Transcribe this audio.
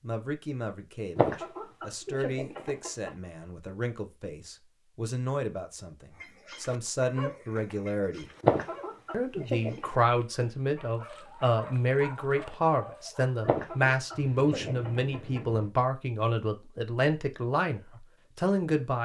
Mavriky Mavrikyevich, a sturdy, thick-set man with a wrinkled face, was annoyed about something, some sudden irregularity. The crowd sentiment of a merry grape harvest and the massed emotion of many people embarking on an Atlantic liner, telling goodbye